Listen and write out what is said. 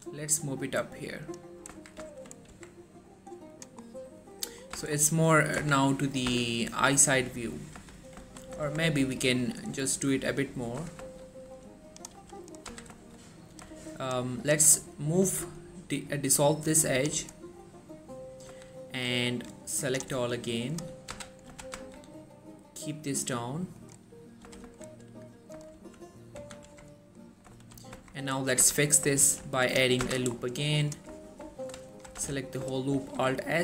let's move it up here. So it's more now to the eye side view, or maybe we can just do it a bit more. Let's dissolve this edge and select all again, keep this down, and now let's fix this by adding a loop again. Select the whole loop, Alt S.